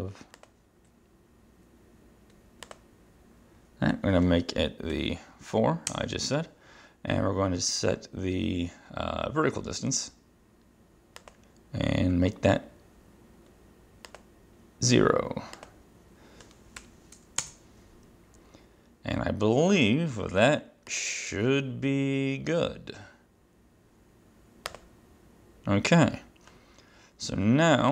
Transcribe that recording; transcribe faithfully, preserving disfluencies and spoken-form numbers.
And we're going to make it the four I just said, and we're going to set the uh, vertical distance and make that zero. And I believe that should be good. Okay, so now